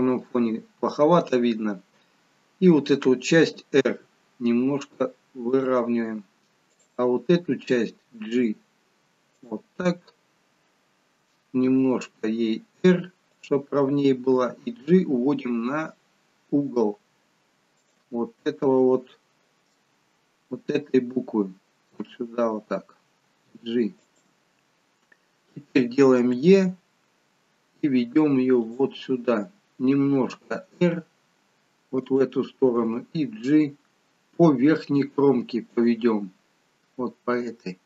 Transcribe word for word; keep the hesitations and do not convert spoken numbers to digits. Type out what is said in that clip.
на фоне плоховато видно. И вот эту вот часть R немножко выравниваем. А вот эту часть G вот так. Немножко ей R, чтобы ровнее было. И G уводим на угол. Вот этого вот. Вот этой буквы. Вот сюда вот так. G. Теперь делаем E. И ведем ее вот сюда. Немножко R. Вот в эту сторону. И G по верхней кромке поведем. Вот по этой.